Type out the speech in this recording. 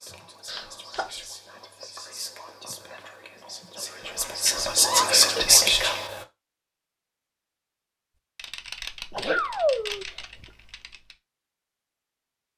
(no speech)